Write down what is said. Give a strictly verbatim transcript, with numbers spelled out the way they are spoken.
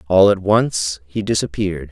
All at once, he disappeared.